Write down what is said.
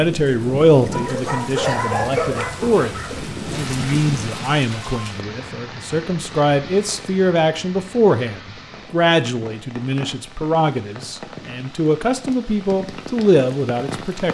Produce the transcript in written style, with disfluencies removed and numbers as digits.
Hereditary royalty are the conditions of elected authority, or the means that I am acquainted with, are to circumscribe its sphere of action beforehand, gradually to diminish its prerogatives, and to accustom the people to live without its protection.